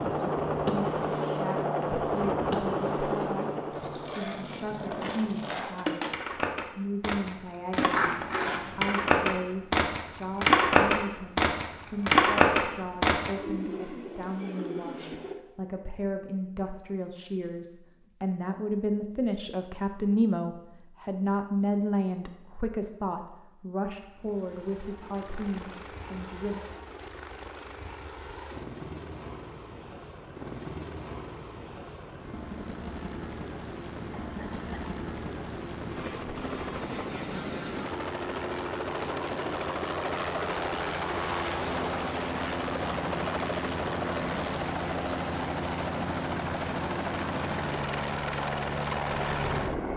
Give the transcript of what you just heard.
Chocolate cream pie moving diagonally, eyes closed, jaws unopened. Then sharp jaws opened astoundingly wide, like a pair of industrial shears. And that would have been the finish of Captain Nemo had not Ned Land, quick as thought, rushed forward with his harpoon and drilled